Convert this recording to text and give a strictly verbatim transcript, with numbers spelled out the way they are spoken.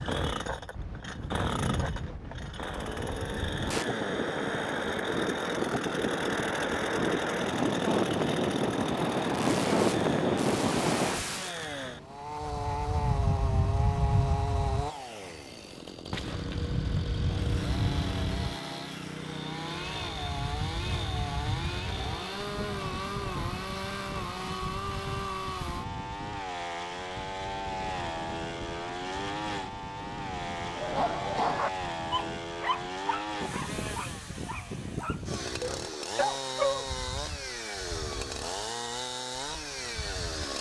(no speech)